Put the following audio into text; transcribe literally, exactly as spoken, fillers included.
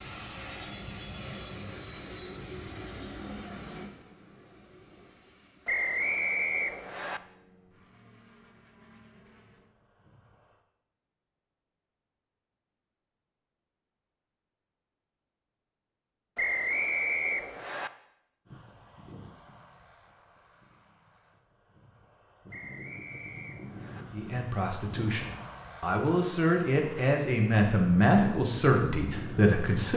And prostitution. I will assert it as a mathematical certainty that a considerable